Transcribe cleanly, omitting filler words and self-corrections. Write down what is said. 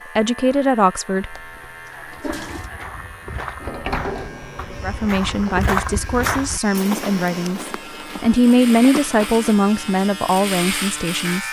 Educated at Oxford, Reformation by his discourses, sermons, and writings, and he made many disciples amongst men of all ranks and stations.